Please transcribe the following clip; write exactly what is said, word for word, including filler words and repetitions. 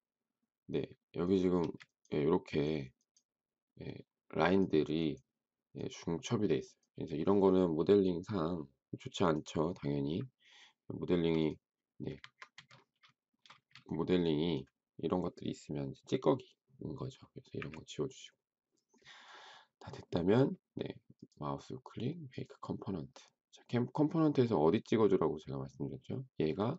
네. 여기 지금 예 요렇게 예 라인들이 예 중첩이 돼 있어요. 그래서 이런 거는 모델링상 좋지 않죠, 당연히. 모델링이 네. 모델링이 이런 것들이 있으면 찌꺼기인 거죠. 그래서 이런 거 지워 주시고. 다 됐다면 네. 마우스 클릭 메이크 컴포넌트. 자, 캠 컴포넌트에서 어디 찍어 주라고 제가 말씀드렸죠? 얘가